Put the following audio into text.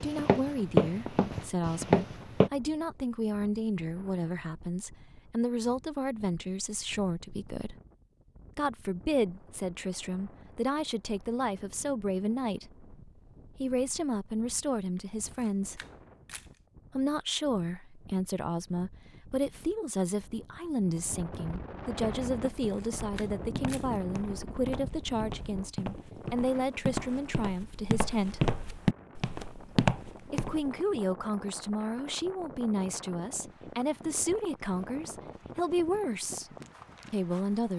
"Do not worry, dear," said Ozma. "I do not think we are in danger, whatever happens, and the result of our adventures is sure to be good." "God forbid," said Tristram, "that I should take the life of so brave a knight." He raised him up and restored him to his friends. "I'm not sure," answered Ozma, "but it feels as if the island is sinking." The judges of the field decided that the King of Ireland was acquitted of the charge against him, and they led Tristram in triumph to his tent. "If Queen Coo ee oh conquers tomorrow, she won't be nice to us, and if the Sooty conquers, he'll be worse." Table and others